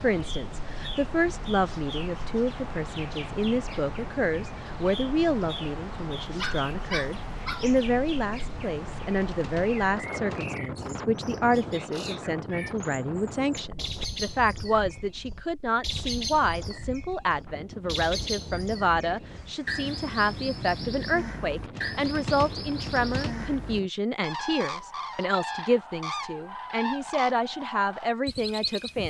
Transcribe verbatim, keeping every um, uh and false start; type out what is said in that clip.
For instance, the first love meeting of two of the personages in this book occurs where the real love meeting from which it is drawn occurred, in the very last place and under the very last circumstances which the artifices of sentimental writing would sanction. The fact was that she could not see why the simple advent of a relative from Nevada should seem to have the effect of an earthquake and result in tremor, confusion, and tears. And else to give things to, and he said I should have everything I took a fancy